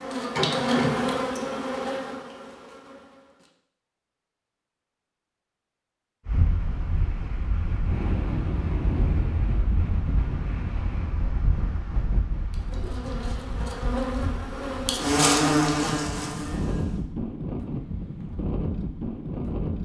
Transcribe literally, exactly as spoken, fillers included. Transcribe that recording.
(no speech)